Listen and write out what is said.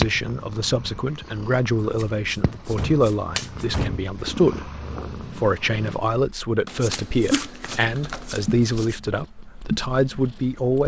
position of the subsequent and gradual elevation of the Portillo line, this can be understood, for a chain of islets would at first appear, and, as these were lifted up, the tides would be always